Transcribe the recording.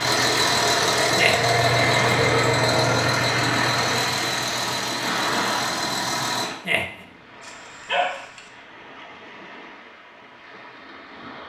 (no speech)